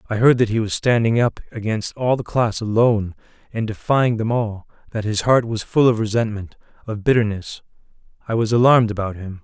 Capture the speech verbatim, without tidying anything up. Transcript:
I heard that he was standing up against all the class alone and defying them all, that his heart was full of resentment, of bitterness. I was alarmed about him.